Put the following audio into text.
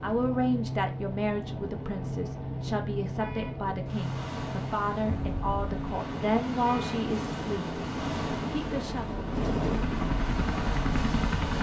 I will arrange that your marriage with the princess shall be accepted by the king, her father, and all the court. Then, while she is asleep, keep the shovel